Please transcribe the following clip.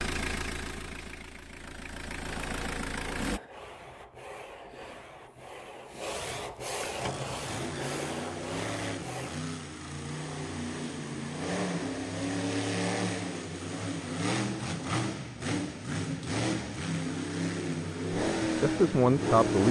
Just as one stopped the